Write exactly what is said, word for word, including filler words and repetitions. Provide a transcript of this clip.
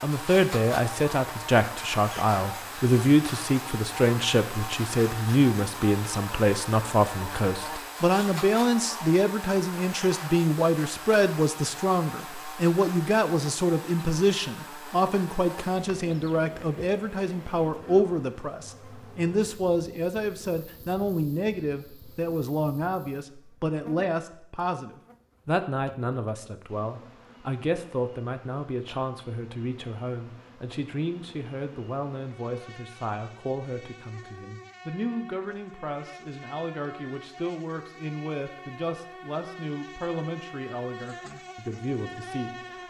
On the third day I set out with Jack to Shark Isle, with a view to seek for the strange ship which he said he knew must be in some place not far from the coast. But on the balance, the advertising interest being wider spread was the stronger, and what you got was a sort of imposition, often quite conscious and direct, of advertising power over the press. And this was, as I have said, not only negative, that was long obvious, but at last positive. That night none of us slept well. Our guest thought there might now be a chance for her to reach her home, and she dreamed she heard the well-known voice of her sire call her to come to him. The new governing press is an oligarchy which still works in with the just less new parliamentary oligarchy. A good view of the sea.